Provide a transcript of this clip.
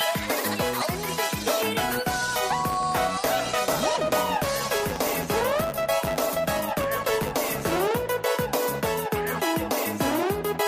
(no speech)